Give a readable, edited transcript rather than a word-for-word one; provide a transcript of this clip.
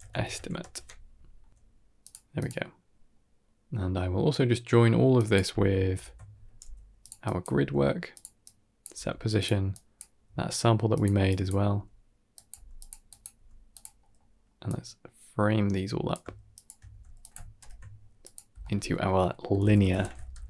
estimate. There we go. And I will also just join all of this with our grid work, set position, that sample that we made as well. And let's frame these all up into our linear